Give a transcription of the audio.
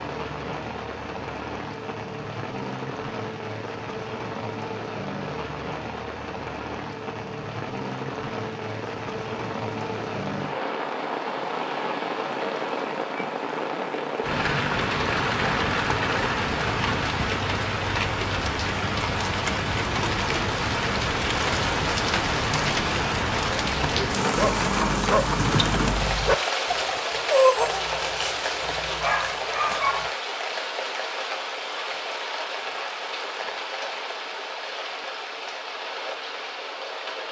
(no speech)